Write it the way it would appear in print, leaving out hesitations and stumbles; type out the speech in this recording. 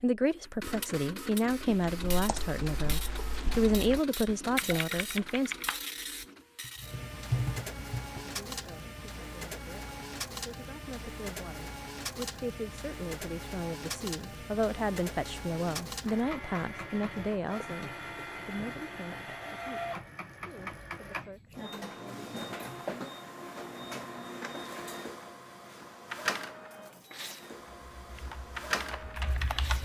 In the greatest perplexity, he now came out of the last heart in the row. He was unable to put his thoughts in order, and fancied which tasted certainly pretty strong of the sea, although it had been fetched from the well. The night passed, and not the day also, but nobody came.